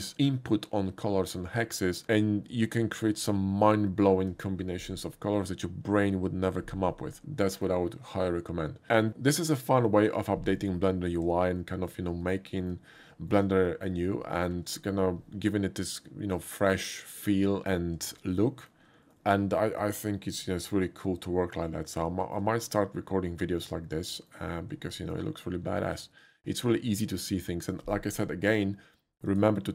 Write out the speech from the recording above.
input on colors and hexes, and you can create some mind-blowing combinations of colors that your brain would never come up with. That's what I would highly recommend. And this is a fun way of updating Blender UI and kind of, you know, making Blender anew and kind of giving it this, you know, fresh feel and look. And I think it's, you know, it's really cool to work like that. So I might start recording videos like this because, you know, it looks really badass. It's really easy to see things. And like I said, again, remember to